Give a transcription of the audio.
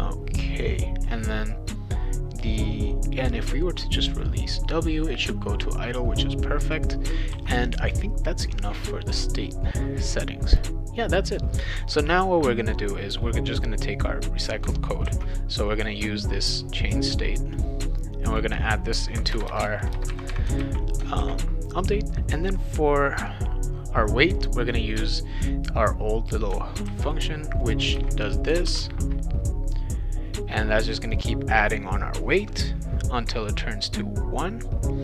Okay, and then if we were to just release W, it should go to idle, which is perfect. And I think that's enough for the state settings. Yeah, that's it. So now what we're gonna do is we're just gonna take our recycled code. So we're gonna use this change state, and we're gonna add this into our update. And then for our wait, we're gonna use our old little function which does this, and that's just gonna keep adding on our wait until it turns to 1.